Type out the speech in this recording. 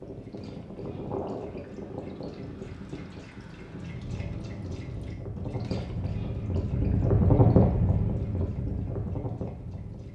(no speech)